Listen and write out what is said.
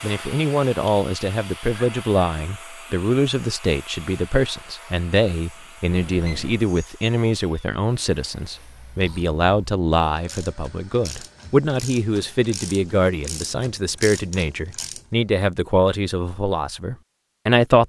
And if anyone at all is to have the privilege of lying, the rulers of the state should be the persons, and they, in their dealings either with enemies or with their own citizens, may be allowed to lie for the public good. Would not he who is fitted to be a guardian, besides the spirited nature, need to have the qualities of a philosopher? And I thought